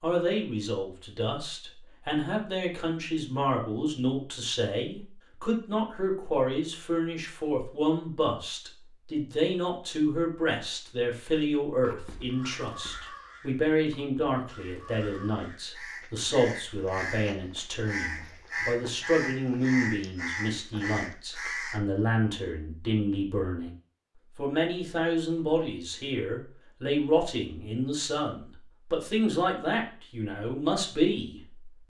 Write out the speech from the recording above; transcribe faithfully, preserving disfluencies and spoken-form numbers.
Are they resolved to dust, and have their country's marbles naught to say? Could not her quarries furnish forth one bust, did they not to her breast their filial earth entrust? We buried him darkly at dead of night, the sods with our bayonets turning, by the struggling moonbeam's misty light, and the lantern dimly burning. For many thousand bodies here lay rotting in the sun. But things like that, you know, must be.